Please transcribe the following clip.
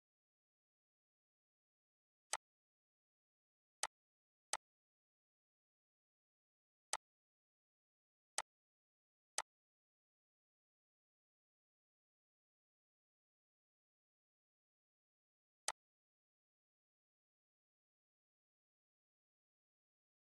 (no speech)